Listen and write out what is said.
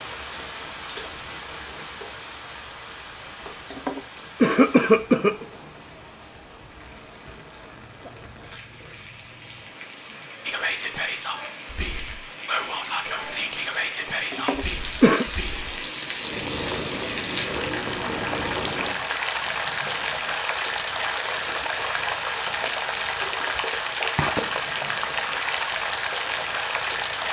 (no speech)